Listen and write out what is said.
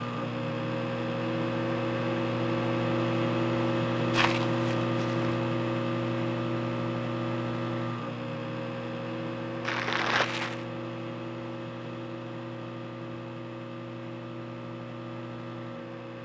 (no speech)